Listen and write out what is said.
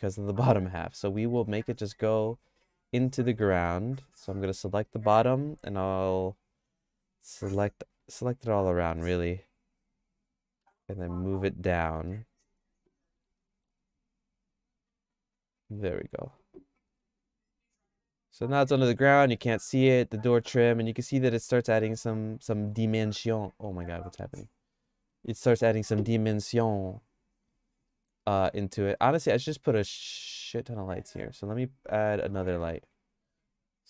because of the bottom half. So we will make it just go into the ground. So I'm going to select the bottom, and I'll select it all around, really. And then move it down. There we go. So now it's under the ground. You can't see it, the door trim, and you can see that it starts adding some dimension. Oh my god, what's happening? It starts adding some dimension into it. Honestly, I should just put a shit ton of lights here. So let me add another light.